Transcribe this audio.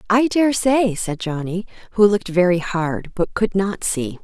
"I dare say," said Johnny, who looked very hard but could not see.